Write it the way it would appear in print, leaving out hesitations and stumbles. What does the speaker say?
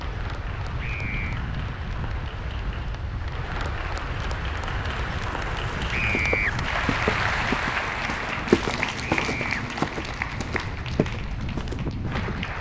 (no speech)